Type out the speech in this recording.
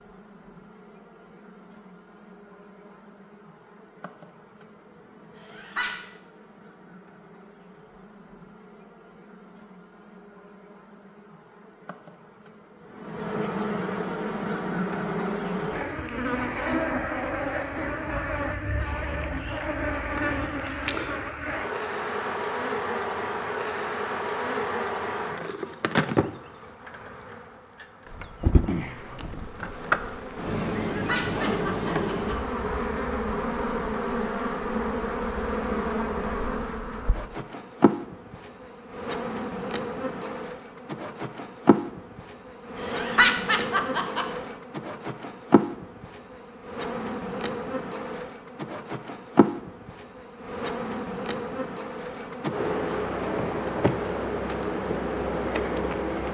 (no speech)